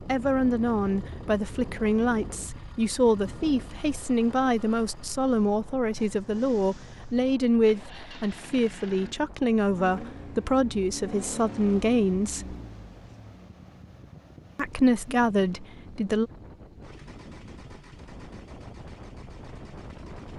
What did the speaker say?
Ever and anon, by the flickering lights, you saw the thief hastening by the most solemn authorities of the law, laden with, and fearfully chuckling over, the produce of his sudden gains. Blackness gathered, did the